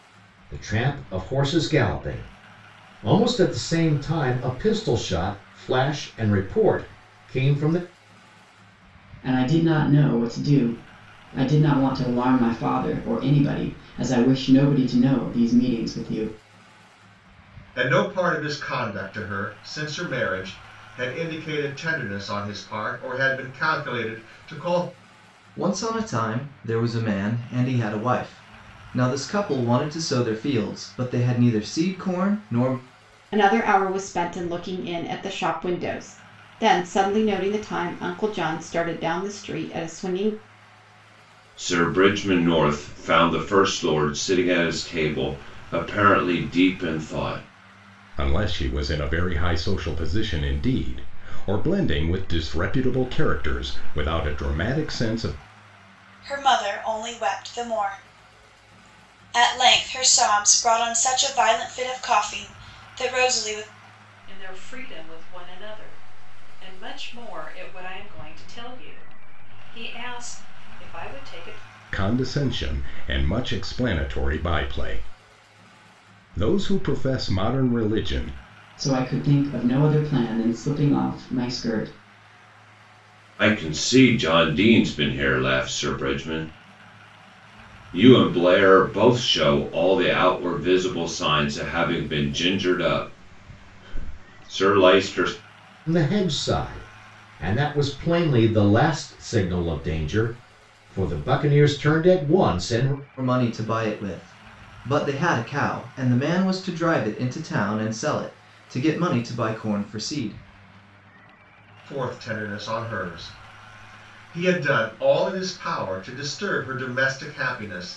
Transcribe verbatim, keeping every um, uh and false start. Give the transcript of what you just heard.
The tramp of horses galloping. Almost at the same time, a pistol shot, flash, and report came from the... And I did not know what to do. I did not want to alarm my father or anybody, as I wish nobody to know of these meetings with you. And no part of his conduct to her, since her marriage, had indicated tenderness on his part, or had been calculated to call... Once on a time, there was a man, and he had a wife. Now this couple wanted to sow their fields, but they had neither seed corn, nor... Another hour was spent in looking in at the shop windows. Then, suddenly noting the time, Uncle John started down the street at a swinging... Sir Bridgman North found the First Lord sitting at his table, apparently deep in thought. Unless she was in a very high social position indeed, or blending with disreputable characters without a dramatic sense of... Her mother only wept the more. At length her sobs brought on such a violent fit of coughing that Rosalie was... in their freedom with one another, and much more at what I am going to tell you. He asked if I would take it... Condescension and much explanatory byplay. Those who profess modern religion... So I could think of no other plan than slipping off my skirt. I can see John Dean's been here, laughed Sir Bridgman. You and Blair both show all the outward visible signs of having been gingered up. Sir Leicester... On the hedge side, and that was plainly the last signal of danger, for the buccaneers turned at once and... for money to buy it with. But they had a cow, and the man was to drive it into town and sell it, to get money to buy corn for seed. Fourth tenderness on hers. He had done all in his power to disturb her domestic happiness,